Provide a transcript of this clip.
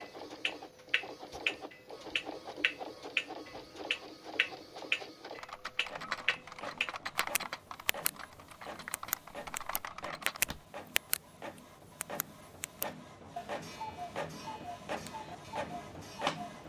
(no speech)